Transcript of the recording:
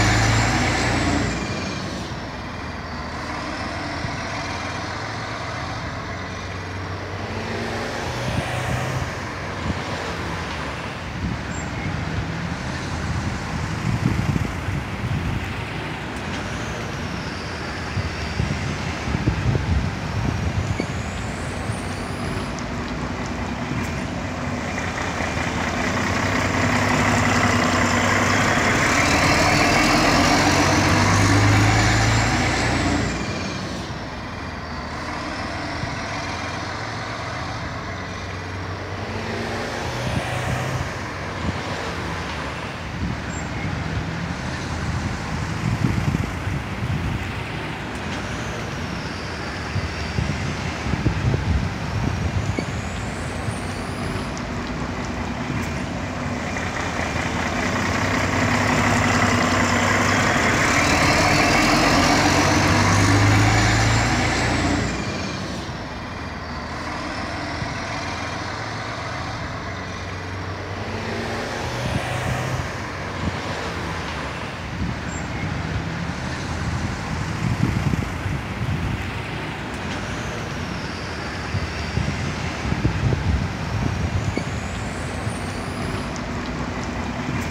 (no speech)